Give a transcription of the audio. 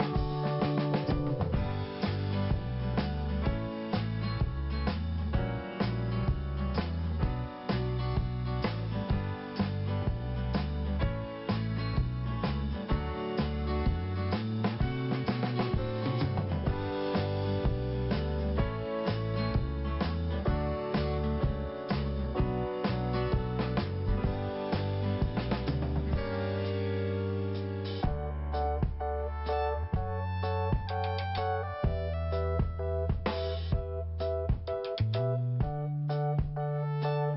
(no speech)